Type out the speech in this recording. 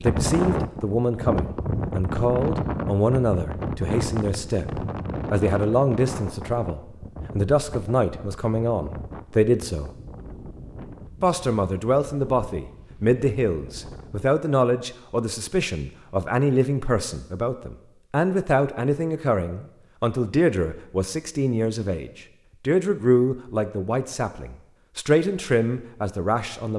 They perceived the woman coming, and called on one another to hasten their step, as they had a long distance to travel, and the dusk of night was coming on. They did so. Foster mother dwelt in the bothy, mid the hills, without the knowledge or the suspicion of any living person about them, and without anything occurring until Deirdre was 16 years of age. Deirdre grew like the white sapling, straight and trim as the rash on the